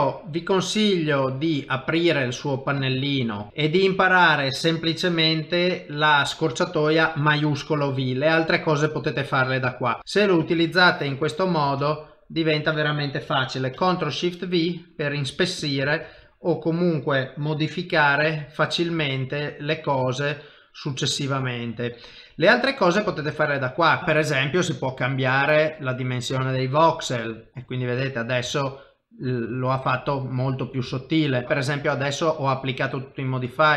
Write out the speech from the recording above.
vi consiglio di aprire il suo pannellino e di imparare semplicemente la scorciatoia maiuscolo V. Le altre cose potete farle da qua. Se lo utilizzate in questo modo diventa veramente facile. Ctrl Shift V per inspessire o comunque modificare facilmente le cose successivamente. Le altre cose potete fare da qua. Per esempio si può cambiare la dimensione dei voxel e quindi vedete adesso lo ha fatto molto più sottile. Per esempio adesso ho applicato tutto in Modify,